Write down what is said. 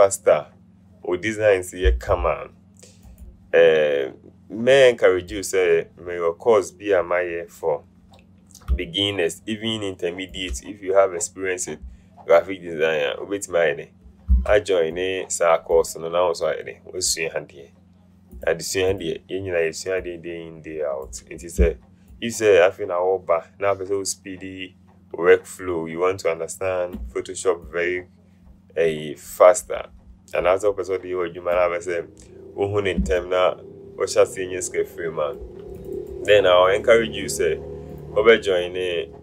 pastor or design see come on. May encourage you say may your course be a my for beginners, even intermediate. If you have experience in graphic design, with my I join a course and now so I was seeing handy. At the same day, you see day in day out. It is a I feel now back now so speedy workflow. You want to understand Photoshop very faster. And as a person you might have say in time now or just seeing your scale frame man. Then I'll encourage you say over join